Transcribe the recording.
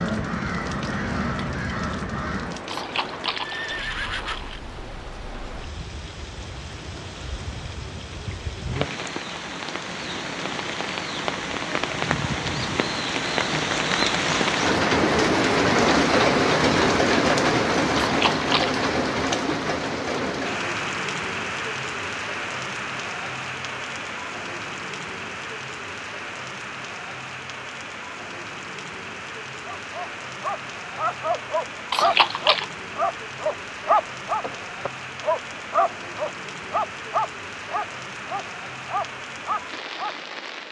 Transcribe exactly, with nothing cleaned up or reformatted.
(no speech)